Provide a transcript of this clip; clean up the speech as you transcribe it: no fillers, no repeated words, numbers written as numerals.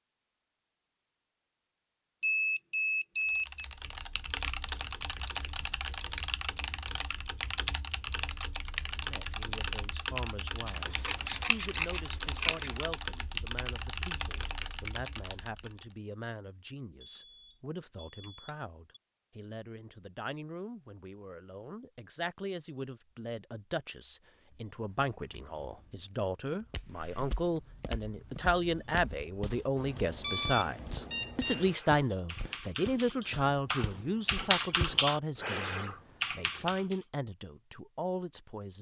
Many of those farmers' wives. Egypt noticed his hearty welcome to the man of the people, when that man happened to be a man of genius, would have thought him proud. He led her into the dining room when we were alone, exactly as he would have led a duchess into a banqueting hall. His daughter, my uncle, and an Italian abbé were the only guests besides. This at least I know, that any little child who will use the faculties God has given him may find an antidote to all its poison